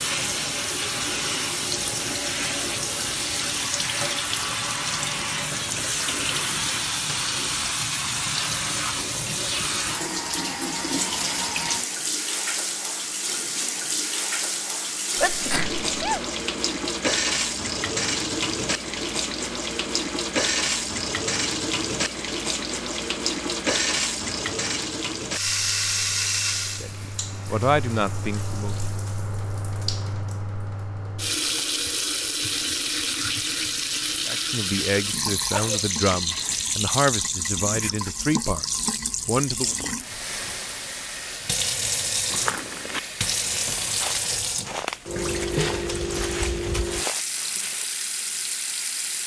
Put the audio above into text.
What I do not think about. Action of the eggs to the sound of the drum, and the harvest is divided into 3 parts. One to the